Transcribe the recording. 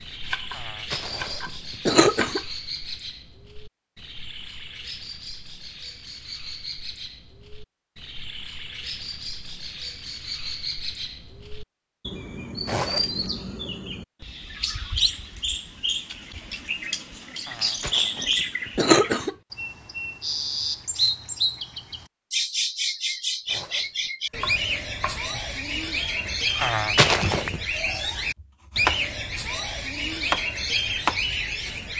(no speech)